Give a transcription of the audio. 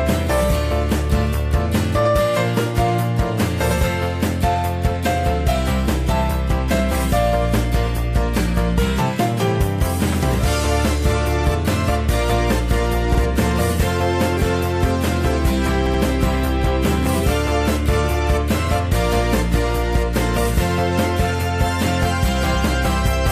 (no speech)